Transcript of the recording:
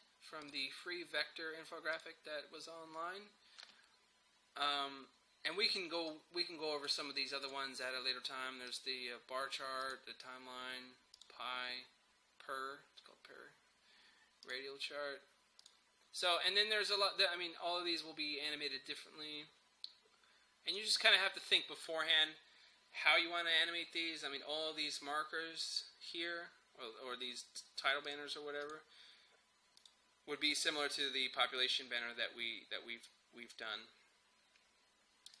from the free vector infographic that was online. And we can go over some of these other ones at a later time. There's the bar chart, the timeline, pi, per, it's called per, radial chart. So, and then there's a lot, I mean, all of these will be animated differently. And you just kind of have to think beforehand how you want to animate these. I mean, all of these markers here, or these title banners or whatever, would be similar to the population banner that we've done.